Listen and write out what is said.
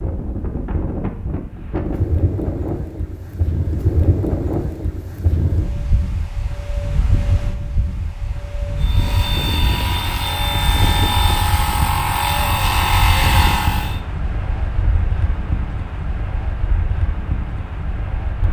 (no speech)